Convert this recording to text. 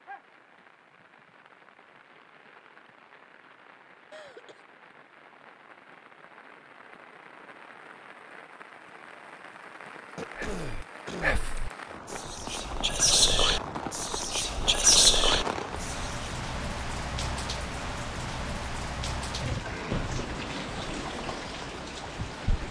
(no speech)